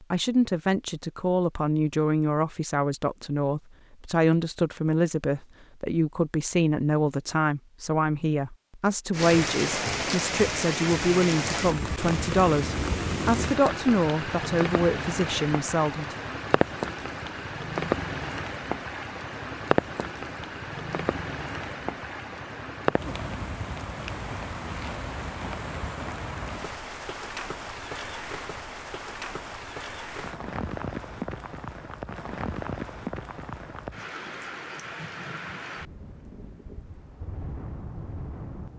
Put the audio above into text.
"I shouldn't have ventured to call upon you during your office hours, Dr. North, but I understood from Elizabeth that you could be seen at no other time, so I'm here. As to wages, Miss Tripp said you would be willing to come for $20. As for Dr. North, that overworked physician was seldom.